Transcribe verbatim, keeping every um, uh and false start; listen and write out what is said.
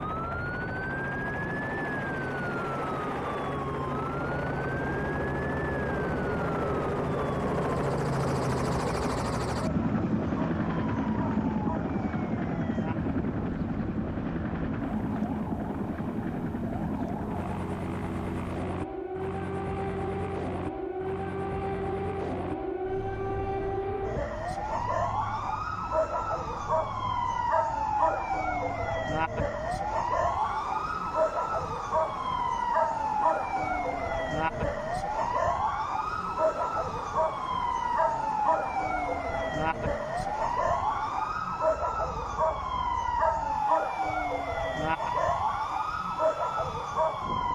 (no speech)